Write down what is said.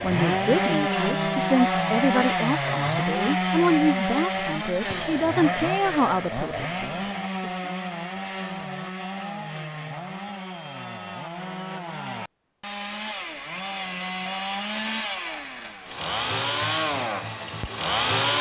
When he's good-natured, he thinks everybody else ought to be, and when he's bad-tempered, he doesn't care how other people feel.